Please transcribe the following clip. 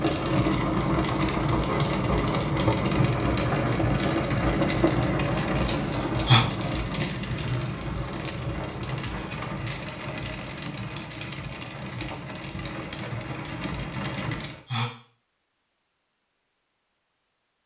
(no speech)